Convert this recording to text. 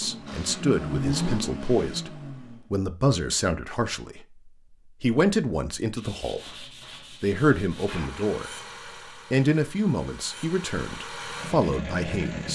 and stood with his pencil poised, when the buzzer sounded harshly. He went at once into the hall. They heard him open the door, and in a few moments he returned, followed by Haynes.